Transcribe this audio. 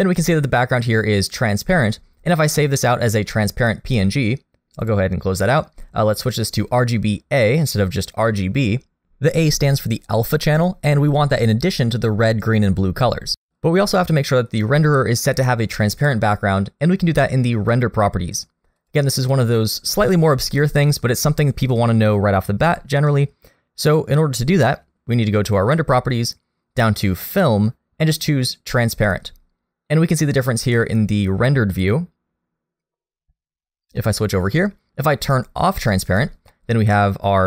then we can see that the background here is transparent. And if I save this out as a transparent PNG, I'll go ahead and close that out. Let's switch this to RGB-A instead of just RGB. The A stands for the alpha channel, and we want that in addition to the red, green, and blue colors. But we also have to make sure that the renderer is set to have a transparent background, and we can do that in the render properties. Again, this is one of those slightly more obscure things, but it's something people want to know right off the bat generally. So in order to do that, we need to go to our render properties, down to film, and just choose transparent. And we can see the difference here in the rendered view. If I switch over here, if I turn off transparent, then we have our